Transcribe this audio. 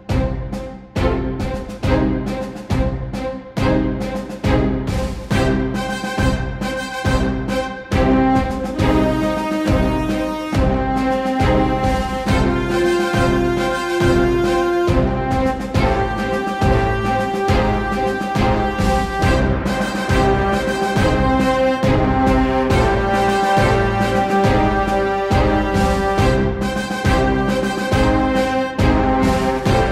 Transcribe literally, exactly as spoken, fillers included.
(no speech)